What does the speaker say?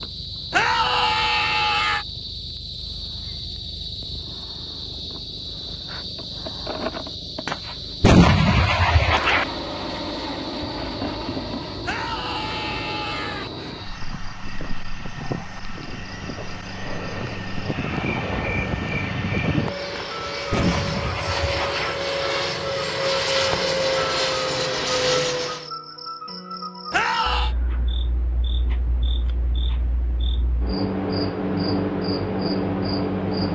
(no speech)